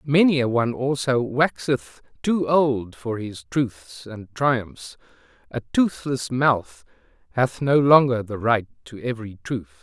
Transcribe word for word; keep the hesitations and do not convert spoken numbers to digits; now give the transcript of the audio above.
Many a one also waxeth too old for his truths and triumphs. A toothless mouth hath no longer the right to every truth.